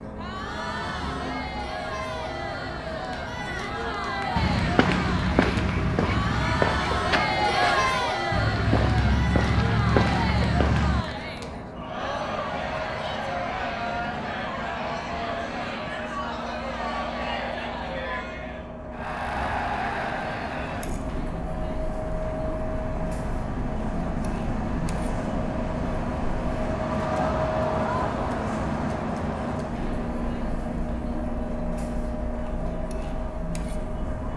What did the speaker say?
(no speech)